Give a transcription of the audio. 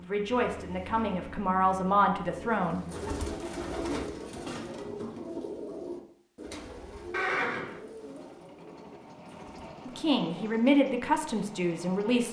rejoiced in the coming of Kamar al-Zaman to the throne. King, he remitted the customs dues and released